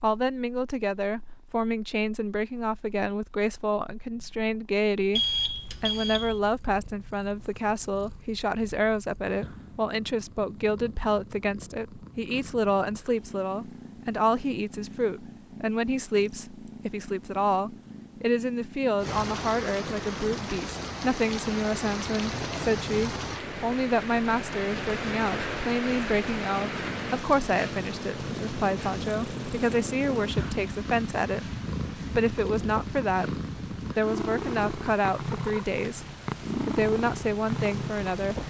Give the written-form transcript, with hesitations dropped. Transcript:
All then mingle together, forming chains and breaking off again with graceful, unconstrained gaiety. And whenever Love passed in front of the castle, he shot his arrows up at it, while Interest spoke gilded pellets against it. He eats little and sleeps little, and all he eats is fruit. And when he sleeps, if he sleeps at all, it is in the fields on the hard earth like a brute beast. "Nothing, Señor Samson," said she, "only that my master is breaking out, plainly breaking out." "Of course I have finished it," replied Sancho, "because I see your worship takes offence at it; but if it was not for that, there was work enough cut out for 3 days." But they would not say one thing for another.